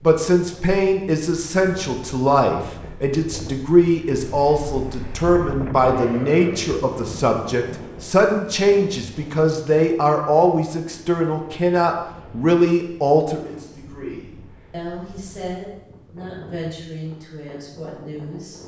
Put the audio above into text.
But since pain is essential to life, and its degree is also determined by the nature of the subject, sudden changes, because they are always external, cannot really alter its degree. Well, he said, not venturing to ask what news.